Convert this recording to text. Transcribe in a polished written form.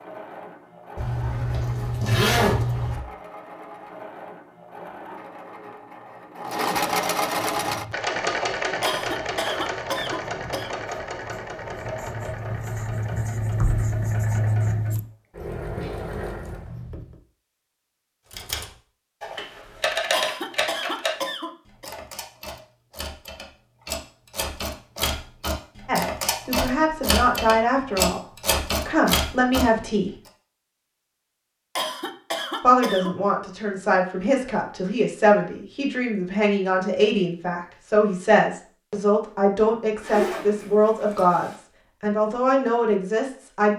You perhaps have not died after all. Come, let me have tea. Father doesn't want to turn aside from his cup till he is 70. He dreams of hanging on to 80, in fact, so he says. Result, I don't accept this world of gods, and although I know it exists, I